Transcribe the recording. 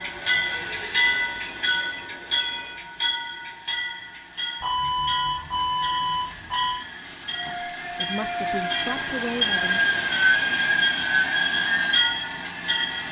It must have been swept away by them.